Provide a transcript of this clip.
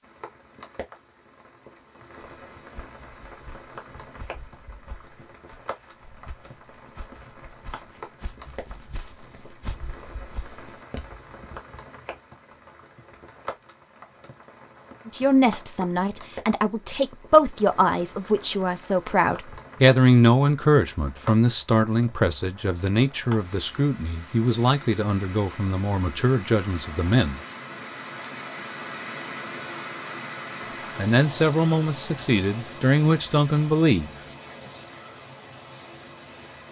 To your nest some night, and I will take both your eyes, of which you are so proud. Gathering no encouragement from this startling presage of the nature of the scrutiny he was likely to undergo from the more mature judgments of the men. And then several moments succeeded, during which Duncan believed